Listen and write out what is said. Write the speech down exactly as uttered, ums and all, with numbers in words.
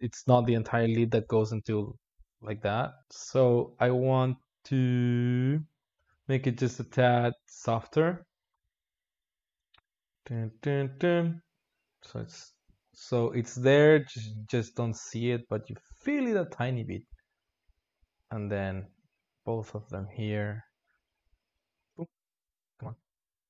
it's not the entire lead that goes into like that. So I want to make it just a tad softer. Dun, dun, dun. So it's so it's there, just, just don't see it, but you feel it a tiny bit. And then both of them here. Ooh, come on.